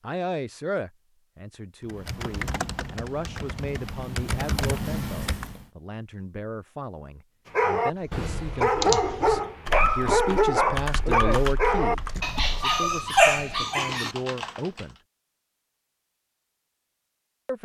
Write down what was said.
"Aye, aye, sir," answered 2 or 3, and a rush was made upon the Admiral Benbow, the lantern-bearer following, and then I could see them pause, hear speeches passed in the lower key, as if they were surprised to find the door open.